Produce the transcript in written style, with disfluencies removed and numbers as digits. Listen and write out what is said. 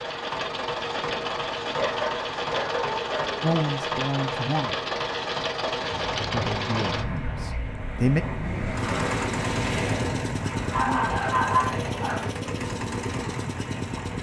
No one's belong to them. They may...